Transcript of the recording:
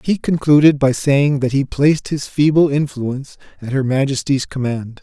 He concluded by saying that he placed his feeble influence at Her Majesty's command.